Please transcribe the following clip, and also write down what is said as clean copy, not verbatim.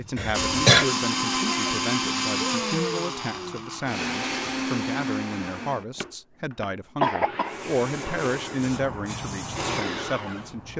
Its inhabitants, who had been completely prevented by the continual attacks of the savages from gathering in their harvests, had died of hunger, or had perished in endeavoring to reach the Spanish settlements in Chile.